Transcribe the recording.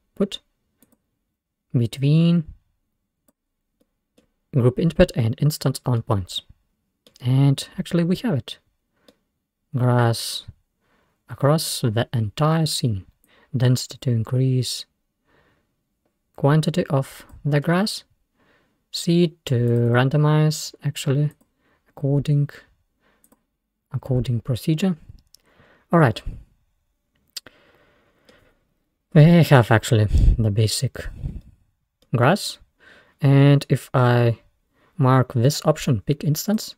put between group input and instance on points. And actually we have it. Grass across the entire scene. Density to increase quantity of the grass. Seed to randomize actually according procedure. Alright. We have actually the basic grass. And if I mark this option, pick instance,